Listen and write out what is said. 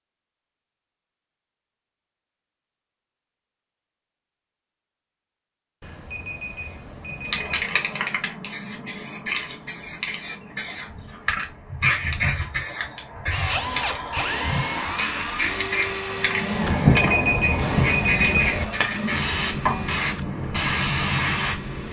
(no speech)